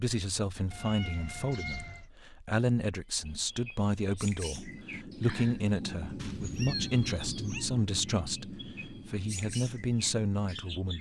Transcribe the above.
busied herself in finding and folding them, Ellen Edrickson stood by the open door, looking in at her with much interest and some distrust, for he had never been so nigh to a woman